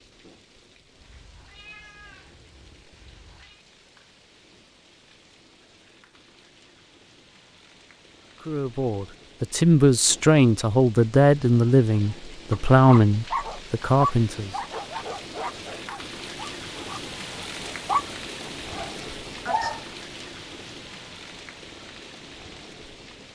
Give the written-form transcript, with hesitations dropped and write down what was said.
Crew aboard. The timbers strain to hold the dead and the living, the ploughmen, the carpenters.